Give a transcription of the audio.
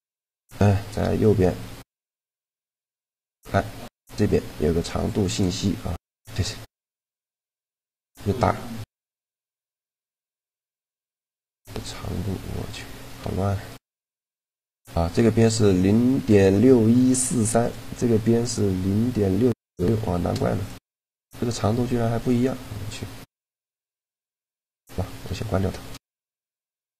在右边，看这边有个长度信息啊，这是越大长度，我去，好乱啊！这个边是 0.6143， 这个边是 0.696啊，难怪呢，这个长度居然还不一样，我去，好吧，我先关掉它。